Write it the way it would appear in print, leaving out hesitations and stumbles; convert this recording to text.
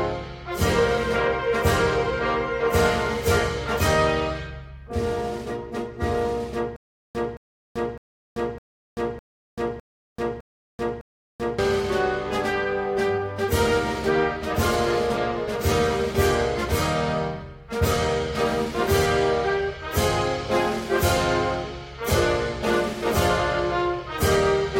(no speech)